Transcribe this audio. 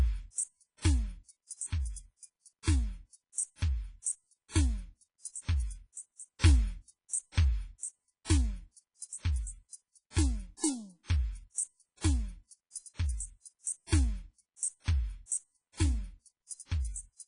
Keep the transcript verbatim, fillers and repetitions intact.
(no speech)